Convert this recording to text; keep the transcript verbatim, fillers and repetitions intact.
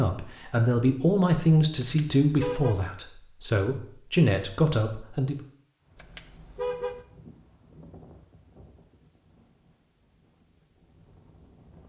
up, and there'll be all my things to see to before that. So Jeanette got up and...